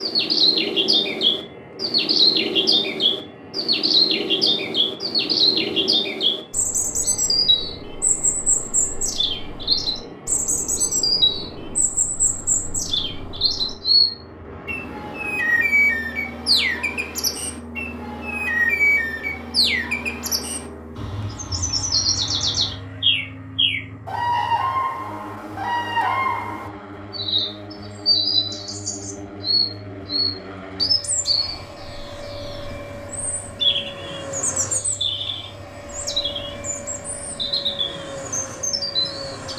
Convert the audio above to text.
(no speech)